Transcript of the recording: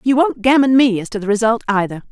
You won't gammon me as to the result either.